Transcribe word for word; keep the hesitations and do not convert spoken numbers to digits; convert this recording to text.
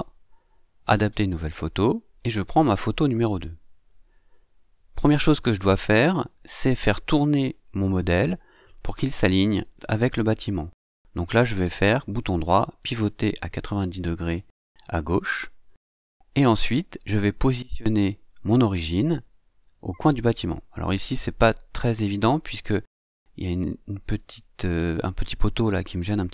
adapter une nouvelle photo, et je prends ma photo numéro deux. Première chose que je dois faire, c'est faire tourner mon modèle pour qu'il s'aligne avec le bâtiment. Donc là, je vais faire bouton droit, pivoter à quatre-vingt-dix degrés à gauche, et ensuite, je vais positionner mon origine au coin du bâtiment. Alors ici, c'est pas très évident puisque il y a une, une petite, euh, un petit poteau là qui me gêne un petit